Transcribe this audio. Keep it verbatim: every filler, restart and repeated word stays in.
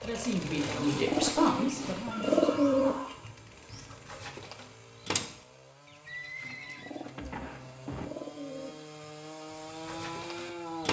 There seemed to be no immediate response, but I...